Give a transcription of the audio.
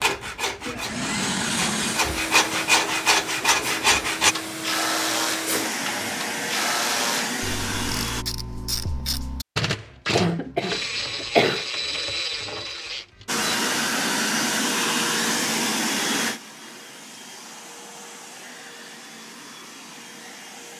(no speech)